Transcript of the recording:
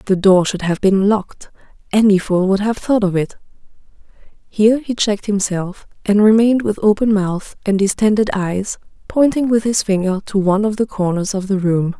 The door should have been locked. Any fool would have thought of it. Here he checked himself and remained with open mouth and distended eyes, pointing with his finger to one of the corners of the room.